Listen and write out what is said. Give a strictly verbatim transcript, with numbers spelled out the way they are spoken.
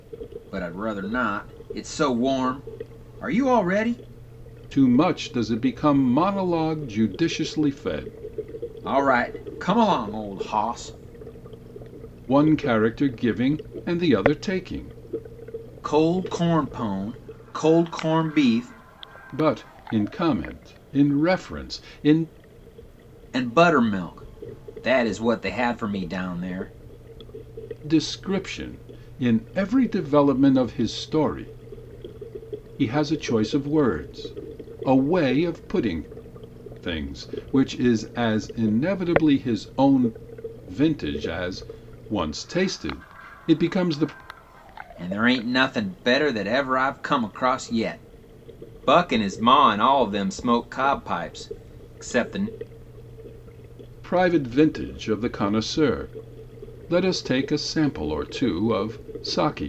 But I'd rather not. It's so warm. Are you all ready? Too much does it become monologue judiciously fed. All right, come along, old hoss. One character giving and the other taking. Cold corn pone, cold corned beef. But in comment, in reference, in... And buttermilk. That is what they had for me down there. Description. In every development of his story, he has a choice of words, a way of putting things, which is as inevitably his own vintage as, once tasted, it becomes the... And there ain't nothing better that ever I've come across yet. Buck and his ma and all of them smoke cob pipes, except the... private vintage of the connoisseur. Let us take a sample or two of sake.